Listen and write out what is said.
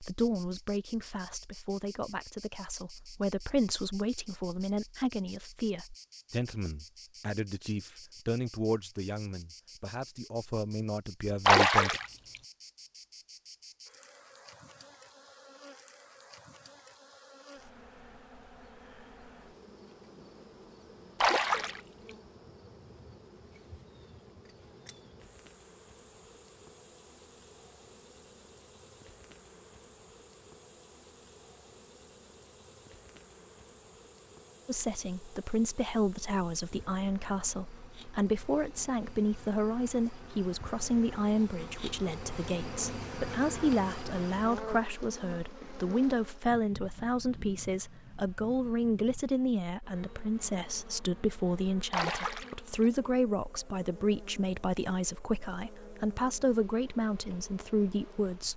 The dawn was breaking fast before they got back to the castle, where the prince was waiting for them in an agony of fear. "Gentlemen," added the chief, turning towards the young men, "perhaps the offer may not appear very tempting." Setting, the prince beheld the towers of the Iron Castle, and before it sank beneath the horizon, he was crossing the iron bridge which led to the gates. But as he laughed, a loud crash was heard, the window fell into 1,000 pieces, a gold ring glittered in the air, and the princess stood before the enchanter. Through the grey rocks by the breach made by the eyes of Quickeye, and passed over great mountains and through deep woods,